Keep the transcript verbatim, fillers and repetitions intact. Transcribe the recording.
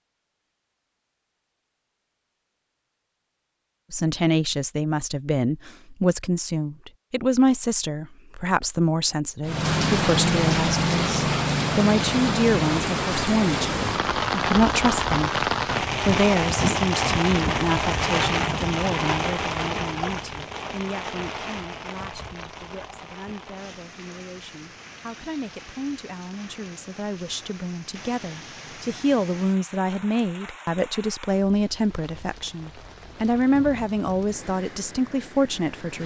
and tenacious they must have been, was consumed. It was my sister, perhaps the more sensitive, who first realized this, for my two dear ones had forsworn each other. I could not trust them, for theirs seemed to me an affectation of the more than a regular immunity, and yet when it came it lashed me with the whips of an unbearable humiliation. How could I make it plain to Alan and Teresa that I wished to bring them together, to heal the wounds that I had made, habit to display only a temperate affection? And I remember having always thought it distinctly fortunate for Teresa